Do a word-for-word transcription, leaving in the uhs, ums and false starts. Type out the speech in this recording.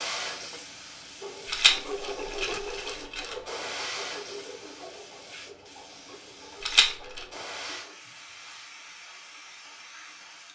(no speech)